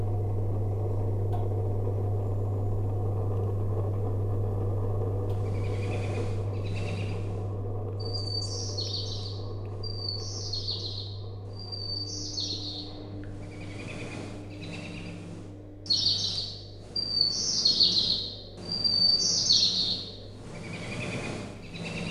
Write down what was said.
(no speech)